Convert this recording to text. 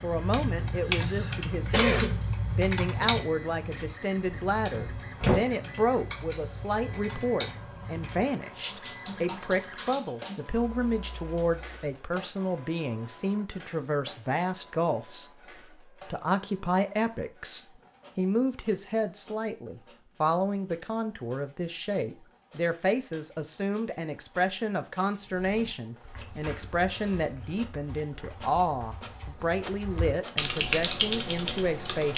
For a moment it resisted his hand, bending outward like a distended bladder. Then it broke with a slight report and vanished. A pricked bubble. The pilgrimage towards a personal being seemed to traverse vast gulfs, to occupy epochs. He moved his head slightly, following the contour of this shape. Their faces assumed an expression of consternation, an expression that deepened into awe, brightly lit and projecting into a space